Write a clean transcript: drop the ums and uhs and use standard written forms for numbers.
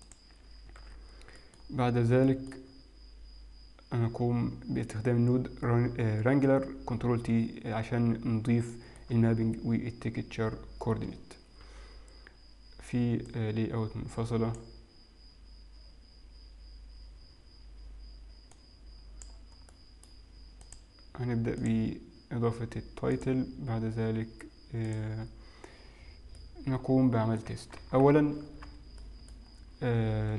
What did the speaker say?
بعد ذلك نقوم باستخدام النود رانجلر كنترول تي عشان نضيف المابنج والتكتشر كوردينيت في لاي اوت منفصلة. هنبدأ بإضافة التايتل. بعد ذلك نقوم بعمل تيست. أولا